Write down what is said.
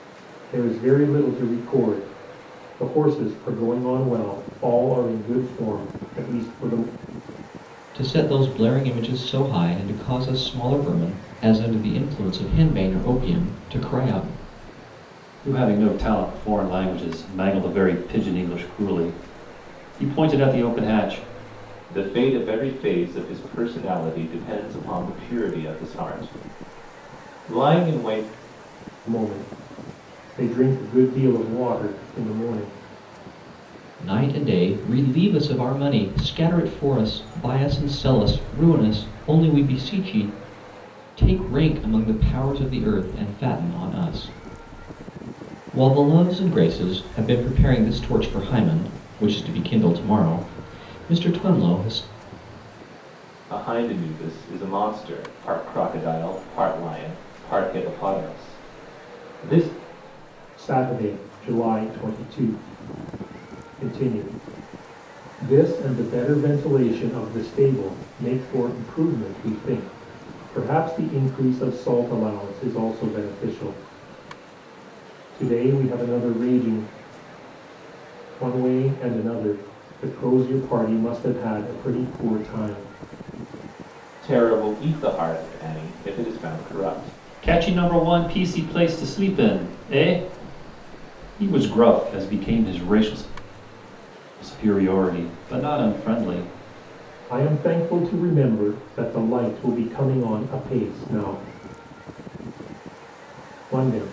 There is very little to record. The horses are going on well. All are in good form, at least for the... To set those blaring images so high and to cause us smaller vermin, as under the influence of henbane or opium, to cry out. Who, having no talent for foreign languages, mangled the very pidgin English cruelly. He pointed at the open hatch. The fate of every phase of his personality depends upon the purity of his heart. Lying in wait a moment, they drink a good deal of water in the morning. Night and day, relieve us of our money, scatter it for us, buy us and sell us, ruin us, only we beseech ye. Take rank among the powers of the earth, and fatten on us. While the Loves and Graces have been preparing this torch for Hymen, which is to be kindled tomorrow, Mr. Twemlow has... Behind Anubis is a monster, part crocodile, part lion, part hippopotamus. This Saturday, July 22. Continued. This and the better ventilation of the stable make for improvement, we think. Perhaps the increase of salt allowance is also beneficial. Today we have another raging. One way and another, the Crozier party must have had a pretty poor time. Terror will eat the heart of Annie if it is found corrupt. Catchy #1 PC place to sleep in, eh? He was gruff as became his racial superiority, but not unfriendly. I am thankful to remember that the light will be coming on apace now. Monday.